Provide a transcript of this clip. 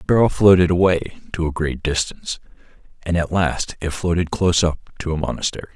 The barrel floated away to a great distance, and at last it floated close up to a monastery.